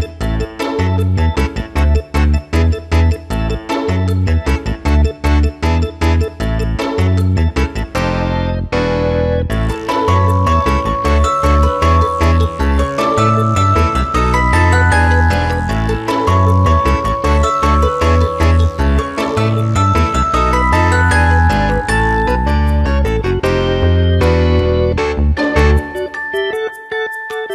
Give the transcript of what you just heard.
(no speech)